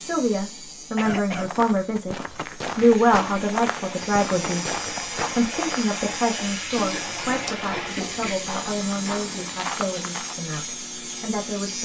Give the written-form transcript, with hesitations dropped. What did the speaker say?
Sylvia, remembering her former visit, knew well how delightful the drive would be, and thinking of the pleasure in store, quite forgot to be troubled by Eleanor Rose's hostility to them, and that there would